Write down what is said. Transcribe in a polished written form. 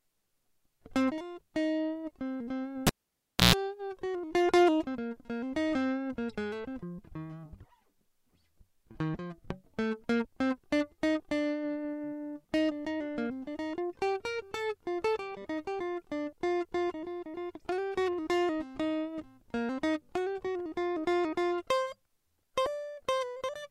(no speech)